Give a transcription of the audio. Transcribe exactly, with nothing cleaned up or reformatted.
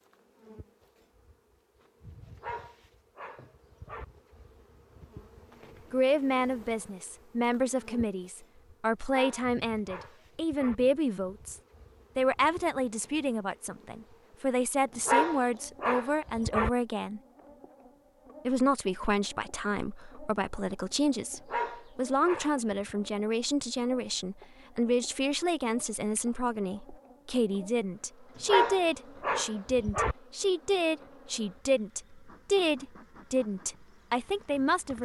Grave men of business, members of committees. Our playtime ended. Even baby votes. They were evidently disputing about something, for they said the same words over and over again. It was not to be quenched by time or by political changes. It was long transmitted from generation to generation and raged fiercely against his innocent progeny. Katie didn't. She did. She didn't. She did. She didn't. Did. Didn't. I think they must have